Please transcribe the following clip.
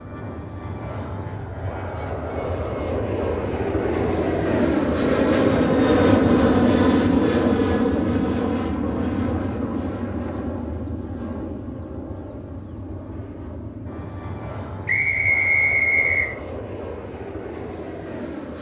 (no speech)